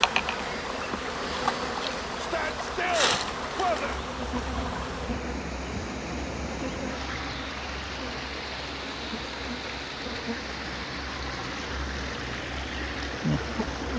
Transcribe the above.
Stand still! Brother!